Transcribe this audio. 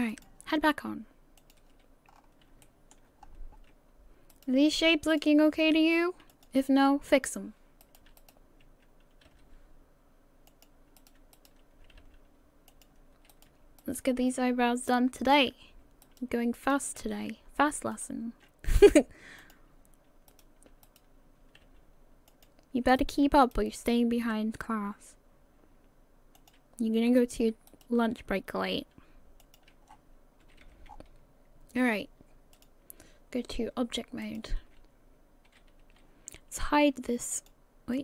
Alright, head back on. Are these shapes looking okay to you? If no, fix them. Let's get these eyebrows done today. I'm going fast today. Fast lesson. You better keep up or you're staying behind class. You're gonna go to your lunch break late. Alright. Go to object mode. Let's hide this. Wait.